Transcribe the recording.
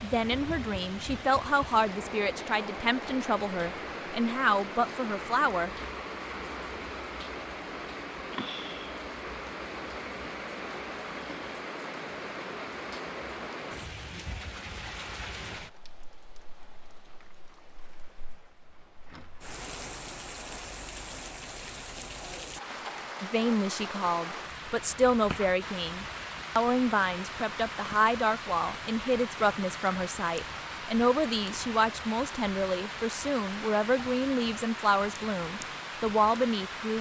Then in her dream she felt how hard the spirits tried to tempt and trouble her, and how, but for her flower, vainly she called, but still no fairy came. Flowering vines crept up the high dark wall and hid its roughness from her sight, and over these she watched most tenderly, for soon, wherever green leaves and flowers bloomed, the wall beneath grew